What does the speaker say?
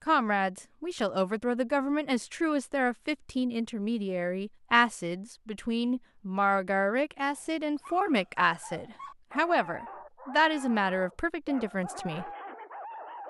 Comrades, we shall overthrow the government as true as there are 15 intermediary acids between margaric acid and formic acid. However, that is a matter of perfect indifference to me.